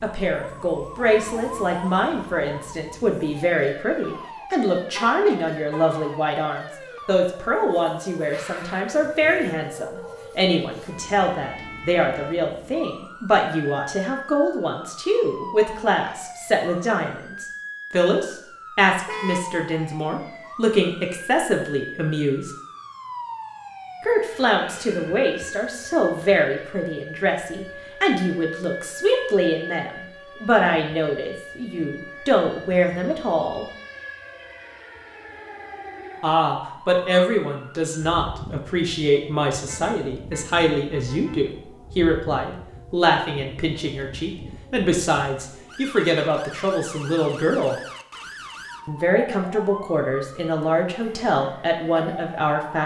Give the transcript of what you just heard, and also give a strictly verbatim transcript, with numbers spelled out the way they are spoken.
A pair of gold bracelets like mine, for instance, would be very pretty and look charming on your lovely white arms. Those pearl ones you wear sometimes are very handsome. Anyone could tell that. They are the real thing. But you ought to have gold ones, too, with clasps set with diamonds. Phyllis? Asked Mister Dinsmore, looking excessively amused. Girt flounce to the waist are so very pretty and dressy, and you would look sweetly in them. But I notice you don't wear them at all. Ah, but everyone does not appreciate my society as highly as you do, he replied, laughing and pinching her cheek. And besides, you forget about the troublesome little girl. Very comfortable quarters in a large hotel at one of our